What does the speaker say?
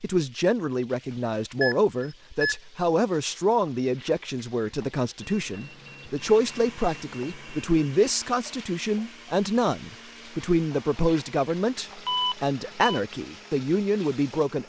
It was generally recognized, moreover, that however strong the objections were to the Constitution, the choice lay practically between this Constitution and none, between the proposed government and anarchy. The Union would be broken